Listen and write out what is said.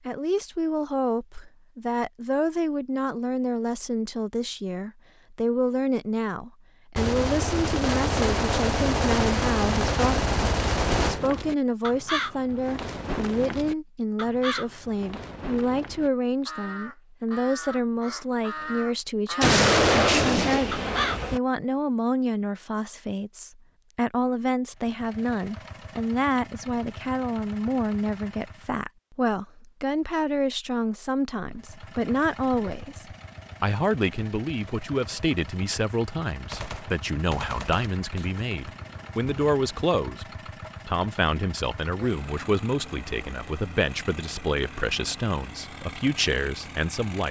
At least we will hope that though they would not learn their lesson till this year, they will learn it now, and will listen to the message which I think Madam How has brought them, spoken in a voice of thunder and written in letters of flame. We like to arrange them, and those that are most like nearest to each other, compare them. They want no ammonia nor phosphates. At all events they have none, and that is why the cattle on the moor never get fat. Well, gunpowder is strong sometimes, but not always. I hardly can believe what you have stated to me several times, that you know how diamonds can be made. When the door was closed, Tom found himself in a room which was mostly taken up with a bench for the display of precious stones, a few chairs, and some lights.